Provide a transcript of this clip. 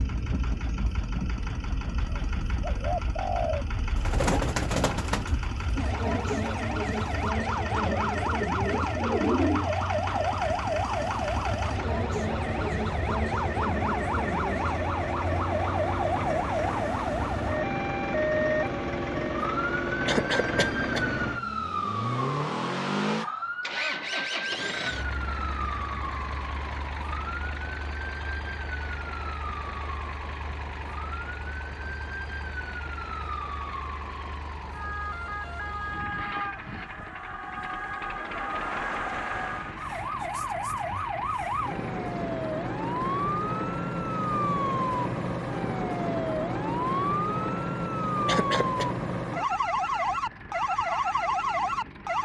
(no speech)